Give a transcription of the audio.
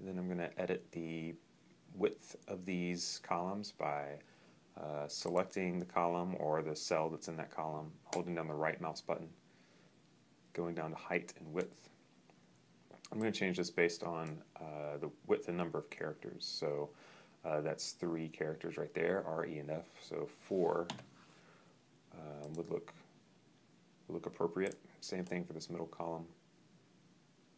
And then I'm going to edit the width of these columns by selecting the column or the cell that's in that column, holding down the right mouse button, going down to height and width. I'm going to change this based on the width and number of characters. So that's 3 characters right there, R, E, and F. So 4 would look appropriate. Same thing for this middle column.